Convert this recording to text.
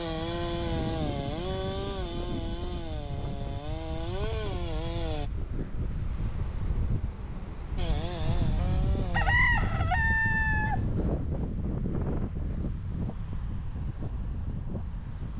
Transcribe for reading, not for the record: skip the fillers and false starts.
(no speech)